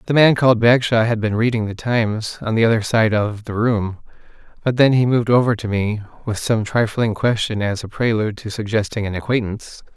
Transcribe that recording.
The man called Bagshaw had been reading the Times on the other side of the room, but then he moved over to me with some trifling question as a prelude to suggesting an acquaintance.